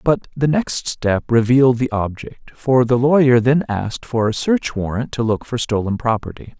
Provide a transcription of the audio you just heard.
But the next step revealed the object, for the lawyer then asked for a search warrant to look for stolen property.